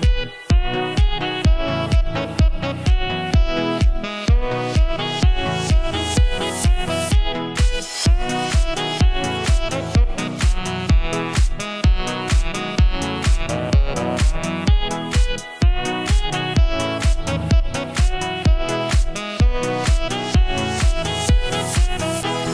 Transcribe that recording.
(no speech)